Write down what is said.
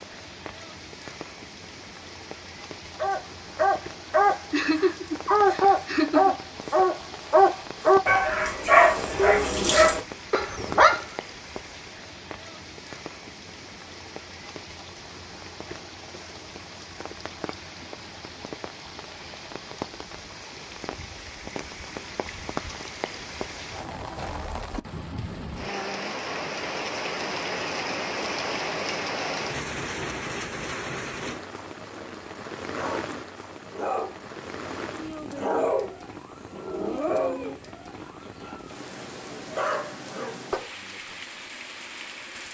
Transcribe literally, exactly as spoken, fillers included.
(no speech)